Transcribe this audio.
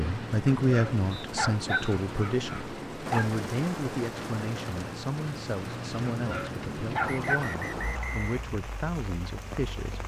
I think we have not a sense of total perdition. When we're gained with the explanation that someone sells to someone else with a plateful of wine, from which were thousands of fishes